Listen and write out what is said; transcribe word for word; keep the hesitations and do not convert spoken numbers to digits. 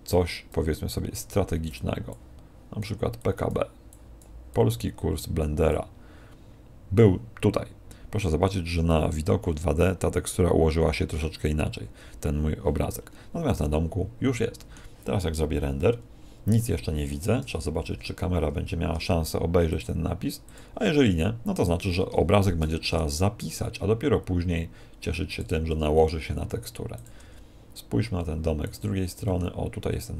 coś, powiedzmy sobie, strategicznego. Na przykład P K B. Polski kurs Blendera był tutaj. Proszę zobaczyć, że na widoku dwa D ta tekstura ułożyła się troszeczkę inaczej, ten mój obrazek. Natomiast na domku już jest. Teraz jak zrobię render, nic jeszcze nie widzę. Trzeba zobaczyć, czy kamera będzie miała szansę obejrzeć ten napis, a jeżeli nie, no to znaczy, że obrazek będzie trzeba zapisać, a dopiero później cieszyć się tym, że nałoży się na teksturę. Spójrzmy na ten domek z drugiej strony. O, tutaj jest ten